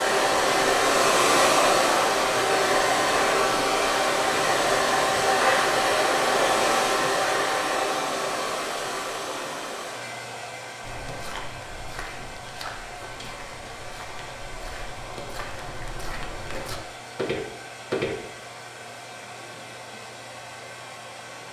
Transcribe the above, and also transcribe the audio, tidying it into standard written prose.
(no speech)